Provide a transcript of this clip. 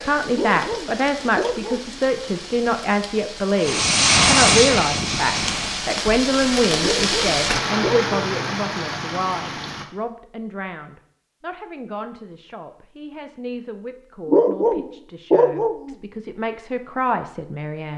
Partly that, but as much because the searchers do not as yet believe, cannot realise the fact that Gwendolyn Wynne is dead and her body at the bottom of the Wye, robbed and drowned. Not having gone to the shop, he has neither whipcord nor pitch to show. It's because it makes her cry, said Marianne.